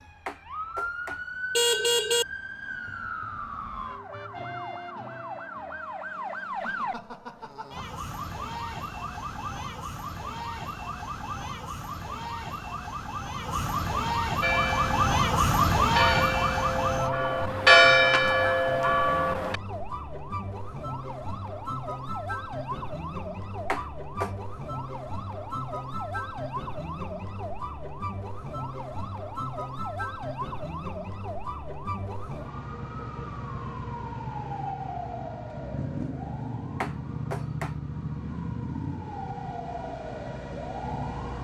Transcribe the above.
(no speech)